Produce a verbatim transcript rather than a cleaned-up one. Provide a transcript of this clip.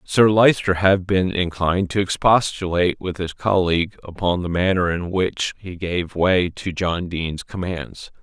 Sir Leicester had been inclined to expostulate with his colleague upon the manner in which he gave way to John Dean's commands.